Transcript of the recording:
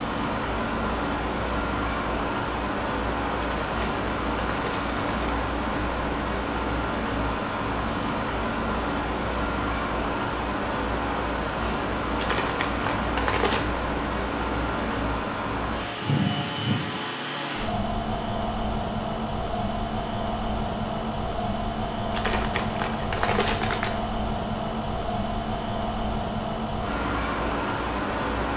(no speech)